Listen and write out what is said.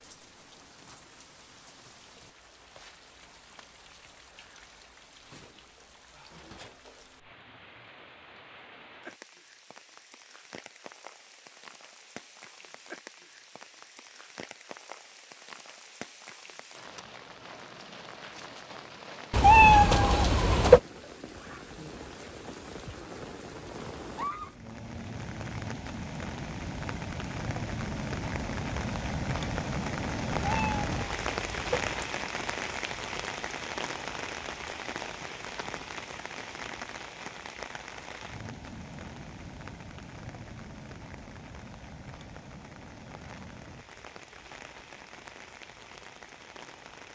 (no speech)